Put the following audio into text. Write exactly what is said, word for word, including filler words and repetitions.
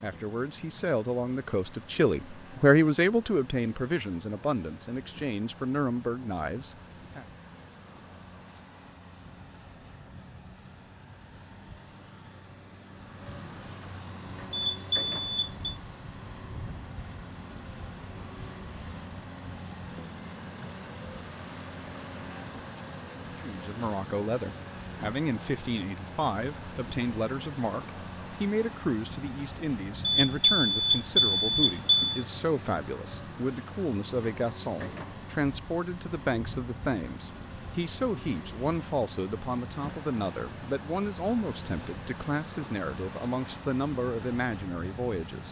Afterwards he sailed along the coast of Chile, where he was able to obtain provisions in abundance in exchange for Nuremberg knives. Of Morocco leather. Having in fifteen eighty-five obtained letters of marque, he made a cruise to the East Indies and returned with considerable booty. Is so fabulous, with the coolness of a Gascon transported to the banks of the Thames. He so heaps one falsehood upon the top of another that one is almost tempted to class his narrative amongst the number of imaginary voyages.